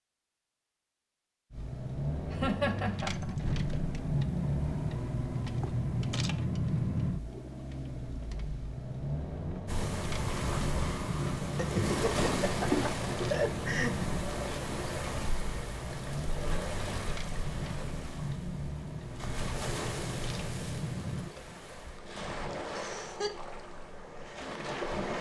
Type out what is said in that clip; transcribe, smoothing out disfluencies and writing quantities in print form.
(no speech)